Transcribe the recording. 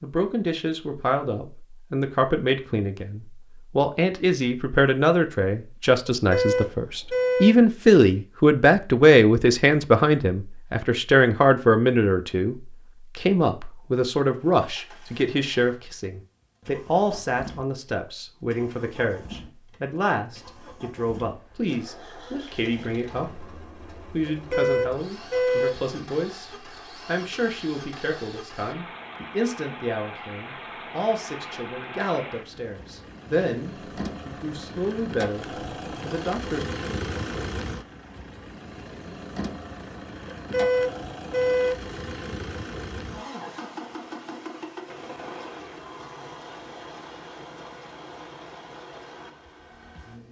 The broken dishes were piled up and the carpet made clean again, while Aunt Izzie prepared another tray just as nice as the first. Even Philly, who had backed away with his hands behind him after staring hard for a minute or two, came up with a sort of rush to get his share of kissing. They all sat on the steps waiting for the carriage. At last it drove up. "Please let Katy bring it up," pleaded Cousin Helen in her pleasant voice. "I am sure she will be careful this time." The instant the hour came, all 6 children galloped upstairs. Then it grew slowly better, and the doctors returned.